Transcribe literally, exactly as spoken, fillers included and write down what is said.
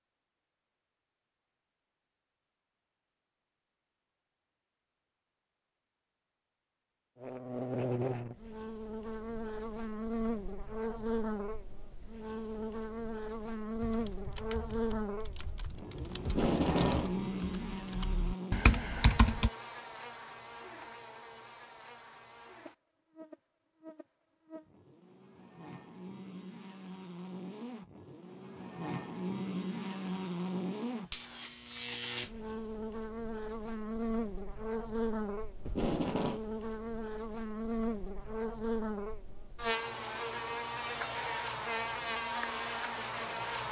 (no speech)